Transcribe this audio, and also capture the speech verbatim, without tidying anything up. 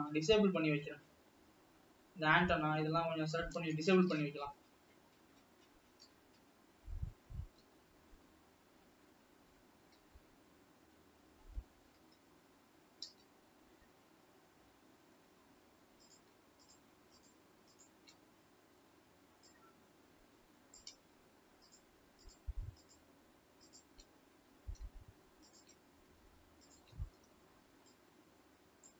Disable பண்ணி வைக்கிறேன். இந்த ஆண்டனா இதெல்லாம் கொஞ்சம் செலக்ட் பண்ணி டிசேபிள் பண்ணி வைக்கலாம்.